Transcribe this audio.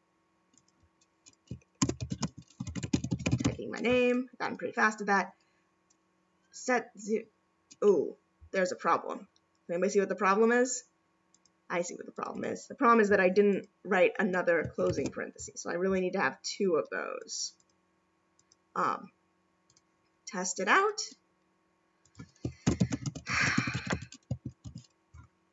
Typing my name. I've gotten pretty fast at that. Set 0. Oh, there's a problem. Anybody see what the problem is? I see what the problem is. The problem is that I didn't write another closing parenthesis, so I really need to have 2 of those. Test it out.